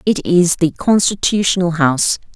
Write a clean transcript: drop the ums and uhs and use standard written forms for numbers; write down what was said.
It is the constitutional house